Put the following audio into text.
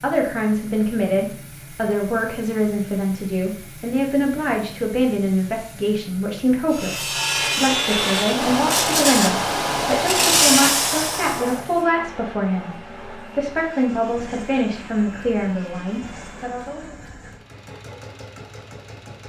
Other crimes have been committed, other work has arisen for them to do, and they have been obliged to abandon an investigation which seemed hopeless, left the survey and walked to the window. But Joseph Wilmot still sat with a full glass before him. The sparkling bubbles had vanished from the clear amber wine, but although